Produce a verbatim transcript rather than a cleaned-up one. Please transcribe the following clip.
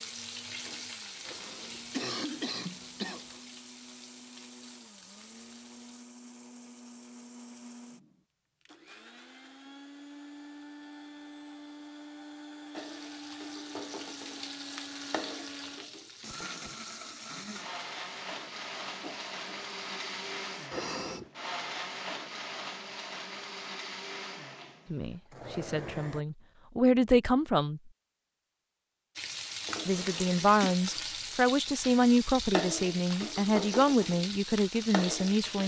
Me, she said, trembling. Where did they come from? Visited the environs, for I wished to see my new property this evening, and had you gone with me, you could have given me some useful